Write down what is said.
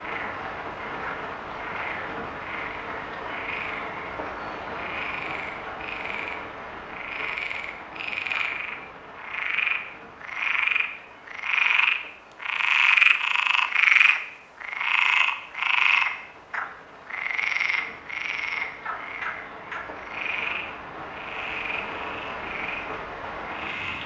(no speech)